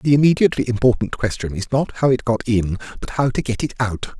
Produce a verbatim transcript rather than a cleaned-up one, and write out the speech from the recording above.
The immediately important question is not how it got in, but how to get it out.